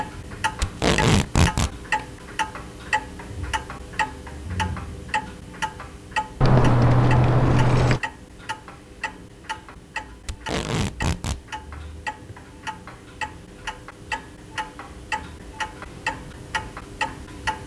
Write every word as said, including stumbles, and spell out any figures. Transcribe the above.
(no speech)